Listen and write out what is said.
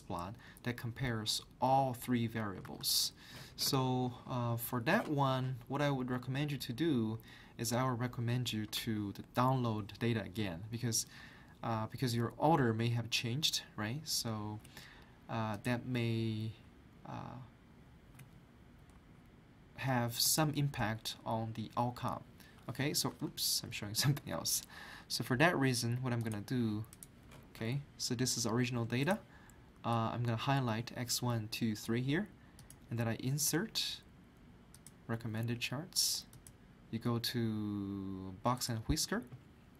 plot that compares all three variables. So for that one, what I would recommend you to do is I would recommend you to download data again, because your order may have changed, right? So that may have some impact on the outcome. Okay, so oops, I'm showing something else. So for that reason, what I'm gonna do, okay, so this is original data. I'm gonna highlight X1, 2, 3 here, and then I insert recommended charts. You go to box and whisker,